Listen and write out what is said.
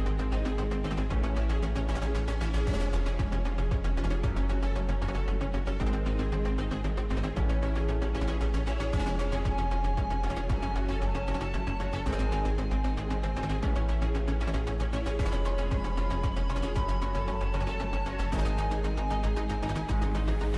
(no speech)